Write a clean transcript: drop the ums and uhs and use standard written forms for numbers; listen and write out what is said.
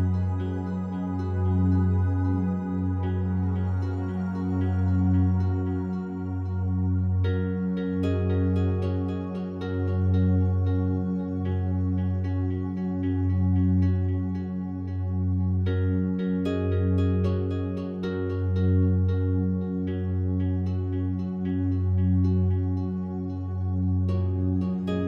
(no speech)